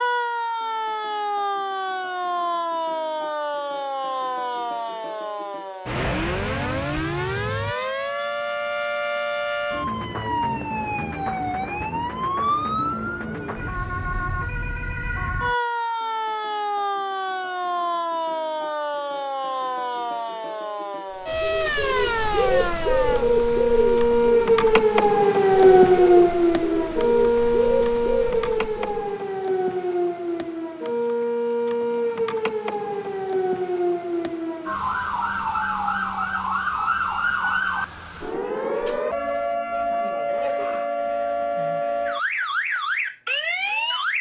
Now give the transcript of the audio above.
(no speech)